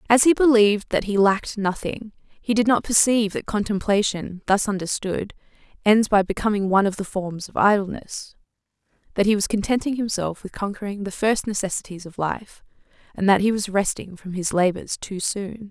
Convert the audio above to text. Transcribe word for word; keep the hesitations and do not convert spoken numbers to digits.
As he believed that he lacked nothing, he did not perceive that contemplation, thus understood, ends by becoming one of the forms of idleness, that he was contenting himself with conquering the first necessities of life, and that he was resting from his labours too soon.